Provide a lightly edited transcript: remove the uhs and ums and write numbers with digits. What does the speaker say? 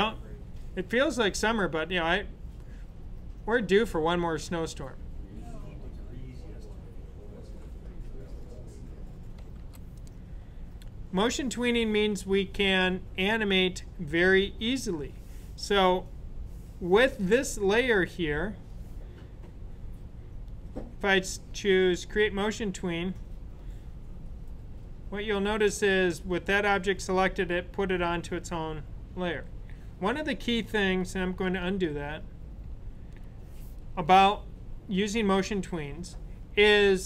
It feels like summer, but you know, we're due for one more snowstorm. Motion tweening means we can animate very easily. So with this layer here, if I choose Create Motion Tween, what you'll notice is with that object selected, it put it onto its own layer. One of the key things, and I'm going to undo that, about using motion tweens is